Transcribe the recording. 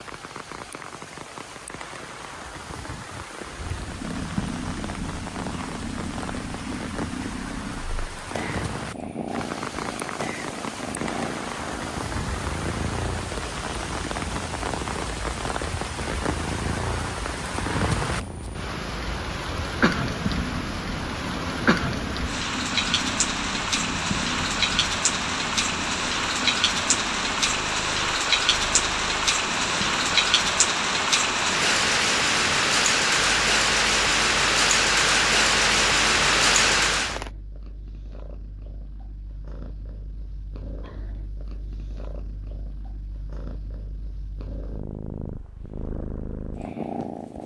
(no speech)